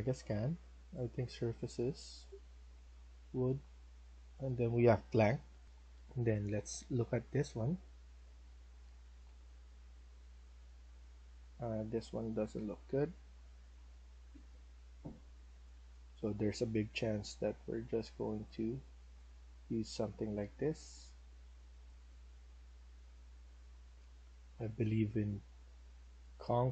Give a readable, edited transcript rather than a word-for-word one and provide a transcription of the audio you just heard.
make a scan. I think surfaces, wood, and then we have blank. And then let's look at this one. This one doesn't look good. So there's a big chance that we're just going to use something like this. I believe in